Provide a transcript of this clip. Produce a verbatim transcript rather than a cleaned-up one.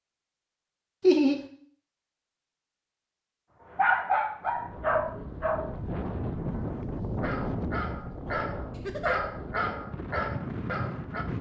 Hihi.